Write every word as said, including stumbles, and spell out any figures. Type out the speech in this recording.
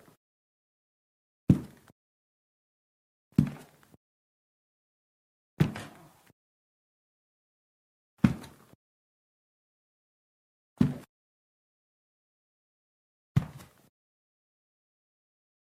(no speech)